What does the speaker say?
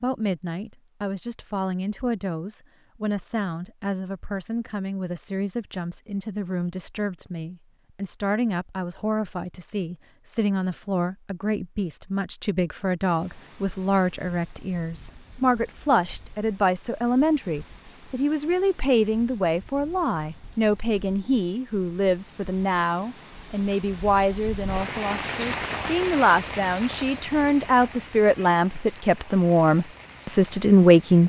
About midnight I was just falling into a doze when a sound as of a person coming with a series of jumps into the room disturbed me, and starting up I was horrified to see, sitting on the floor, a great beast much too big for a dog, with large erect ears. Margaret flushed at advice so elementary, that he was really paving the way for a lie. No pagan he who lives for the now, and may be wiser than all philosophers. Being the last down, she turned out the spirit lamp that kept them warm, assisted in waking